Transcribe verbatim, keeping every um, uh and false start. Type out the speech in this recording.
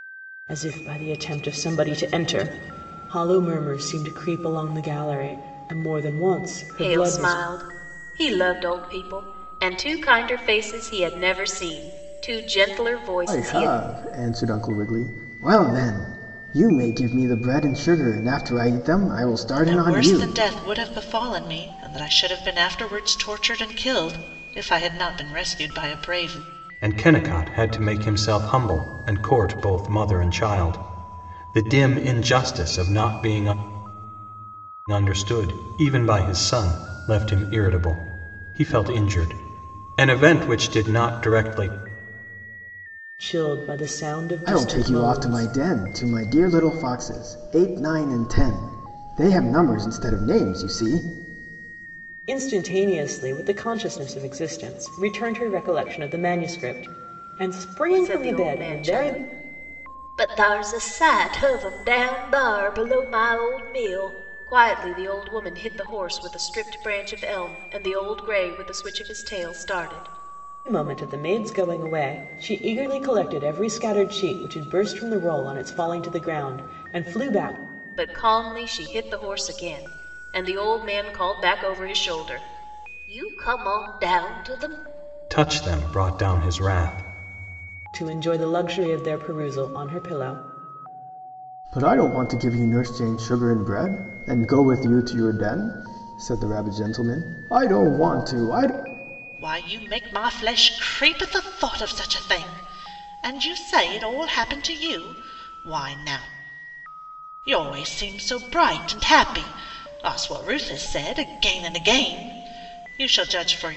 As if by the attempt of somebody to enter, hollow murmurs seemed to creep along the gallery, and more than once her Hale blood smiled. Was... He loved old people, and two kinder faces he had never seen, two gentler voices I he have, had... answered Uncle Wiggily. Well then, you may give me the bread and sugar, and after I eat them, I will start in on you. Worse than death would have befallen me, and that I should have been afterwards tortured and killed, if I had not been rescued by a brave... And Kennicott had to make himself humble, and court both mother and child. The dim injustice of not being understood, even by his son, left him irritable. He felt injured. An event which did not directly... Chilled by the sound of... I will take you moans. Off to my den, to my dear little foxes, eight, nine, and ten. They have numbers instead of names, you see. Instantaneously, with the consciousness of existence, returned her recollection of the manuscript, and springing from the, the bed in very... But there's a sight of 'em down there below my old mill. Quietly the old woman hit the horse with a stripped branch of elm, and the old gray with a switch of his tail started. The moment of the maid's going away, she eagerly collected every scattered sheet which had burst from the roll on its falling to the ground, and flew back. But calmly she hit the horse again, and the old man called back over his shoulder, You come on down to them. Touch them brought down his wrath. To enjoy the luxury of their perusal on her pillow. But I don't want to give you Nurse Jane's sugar and bread, and go with you to your den, said the rabbit gentleman. I don't want to, I don't... Why, you make my flesh creep at the thought of such a thing. And you say it all happened to you? Why, now, you always seem so bright and happy. That's what Rufus said again and again. You shall judge for